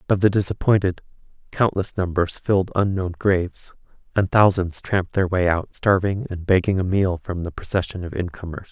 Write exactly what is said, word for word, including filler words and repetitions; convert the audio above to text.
Of the disappointed, countless numbers filled unknown graves, and thousands tramped their way out starving and begging a meal from the procession of incomers.